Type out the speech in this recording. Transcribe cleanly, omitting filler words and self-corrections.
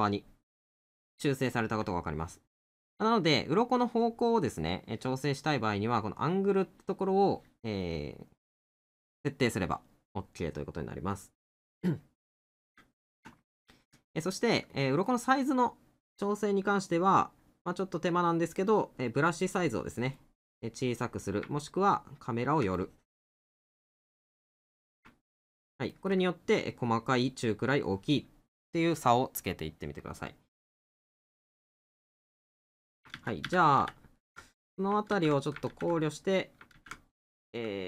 に修正されたことがわかります。なので、鱗の方向をですね、調整したい場合には、このアングルってところを、設定すれば OK ということになります。そして、鱗のサイズの調整に関しては、ちょっと手間なんですけど、ブラシサイズをですね、小さくする、もしくはカメラを寄る。はい、これによって、細かい、中くらい、大きいっていう差をつけていってみてください。はい、じゃあ、このあたりをちょっと考慮して、